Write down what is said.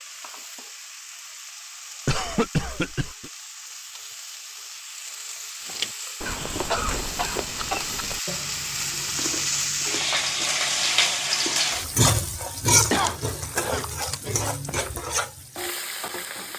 (no speech)